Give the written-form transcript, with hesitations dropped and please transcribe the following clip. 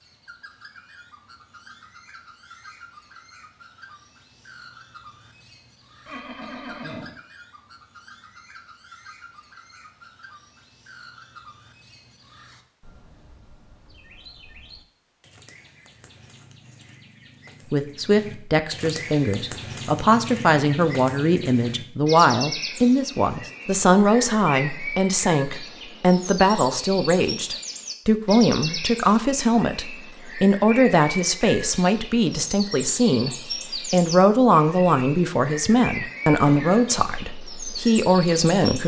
With swift, dexterous fingers, apostrophizing her watery image the while in this wise. The sun rose high and sank, and the battle still raged. Duke William took off his helmet in order that his face might be distinctly seen, and rode along the line before his men, and on the roadside he or his men could